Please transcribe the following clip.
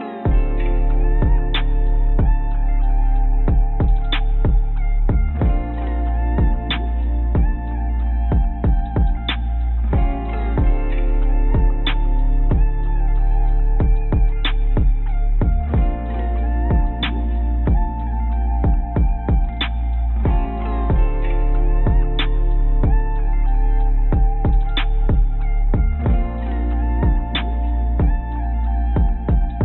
(no speech)